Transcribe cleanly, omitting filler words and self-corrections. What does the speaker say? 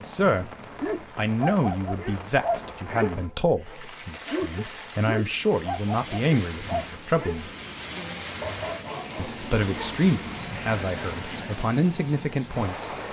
Sir, I know you would be vexed if you hadn't been told, he exclaimed, and I am sure you will not be angry with me for troubling you. But of extreme use, as I heard, upon insignificant points,